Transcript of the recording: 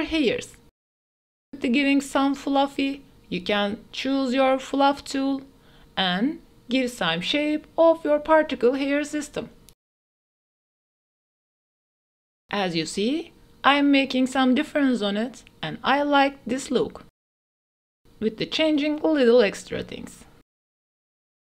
hairs. Giving some fluffy, you can choose your fluff tool and give some shape of your particle hair system. As you see, I am making some difference on it and I like this look with the changing little extra things.